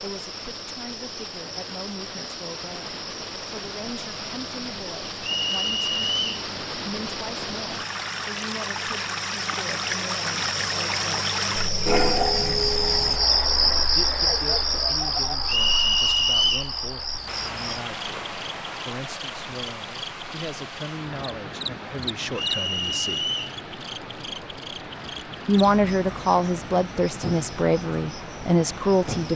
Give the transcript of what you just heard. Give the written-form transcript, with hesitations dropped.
There was a quick turn of the figure, but no movement to obey. For the ranger pumped in the boys, 1, 2, 3, and then twice more, for you never could be too sure of the man or his legs. Any given foot and just about 1/4 of the time allowed for it. For instance, moreover, he has a cunning knowledge of every shortcut in the sea. He wanted her to call his bloodthirstiness bravery and his cruelty